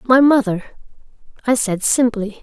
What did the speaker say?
My mother, I said simply.